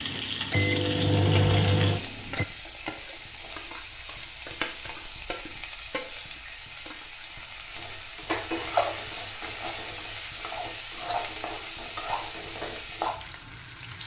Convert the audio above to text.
(no speech)